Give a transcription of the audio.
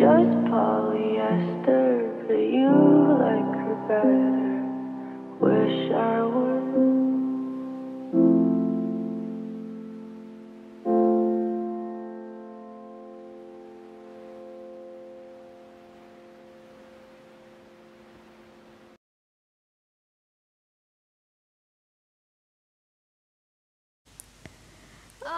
Just polyester, but you like her better. Wish I would.